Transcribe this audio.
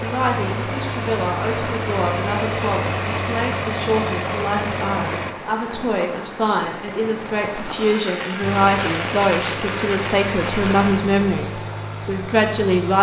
Rising, Mrs. Travilla opened the door of another closet, displaying to the shortest, delighted eyes other toys as fine and in as great profusion and variety as those she considered sacred to her mother's memory, who was gradually rising